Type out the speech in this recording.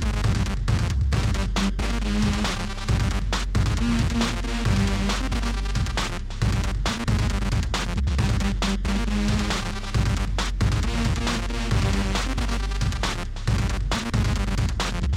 (no speech)